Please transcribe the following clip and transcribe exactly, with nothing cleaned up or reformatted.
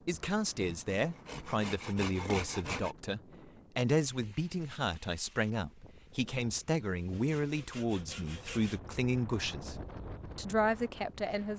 "Is Carstairs there?" cried the familiar voice of the doctor, and as with beating heart I sprang up, he came staggering wearily towards me through the clinging bushes. To drive the captor and his